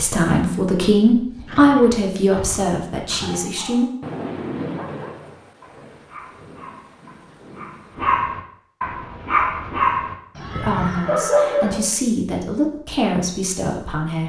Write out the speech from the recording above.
It's time for the king. I would have you observe that she is extreme. And you see that a little care is bestowed upon her.